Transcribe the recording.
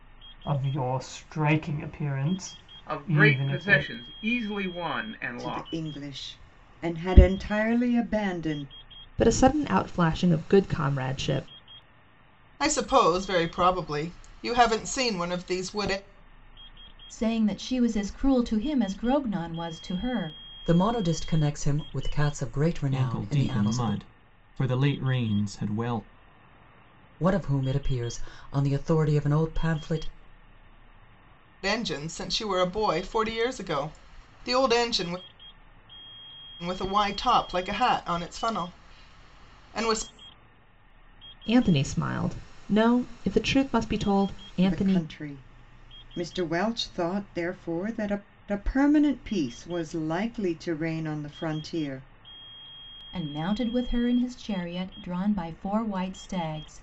of your striking appearance. Of great possessions, easily won and lost. To the English, and had entirely abandoned. But a sudden outflashing of good comradeship. I suppose, very probably, you haven't seen one of these wooded... saying that she was as cruel to him as Grognon was to her. The monodist connects him with cats of great renown in the annals of mud, for the late rains had well. One of whom, it appears, on the authority of an old pamphlet, engine since you were a boy 40 years ago. The old engine with a wide top like a hat on its funnel, and was... Anthony smiled. No, if the truth must be told, Anthony... The country. Mr. Welch thought, therefore, that a permanent peace was likely to reign on the frontier. And mounted with her in his chariot, drawn by 4 white stags.